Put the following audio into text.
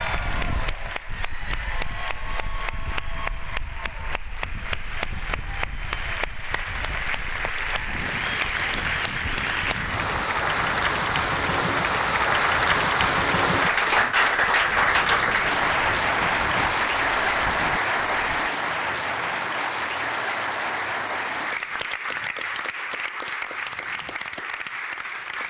(no speech)